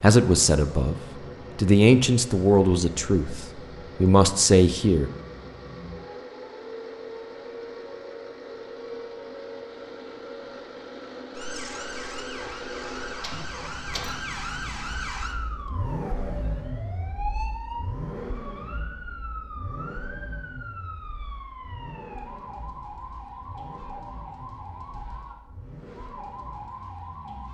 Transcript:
As it was said above, to the ancients the world was a truth. We must say here,